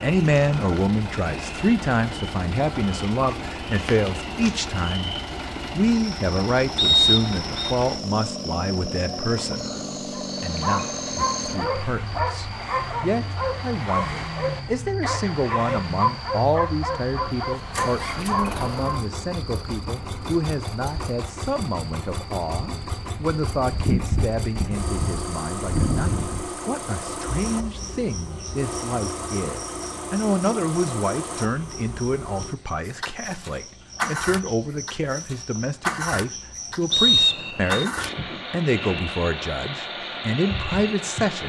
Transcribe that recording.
Any man or woman tries 3 times to find happiness in love and fails each time, we have a right to assume that the fault must lie with that person and not with 3 partners. Yet, I wonder, is there a single one among all these tired people, or even among the cynical people, who has not had some moment of awe when the thought came stabbing into his mind like a knife? What a strange thing this life is. I know another whose wife turned into an ultra-pious Catholic and turned over the care of his domestic life to a priest. Marriage, and they go before a judge, and in private session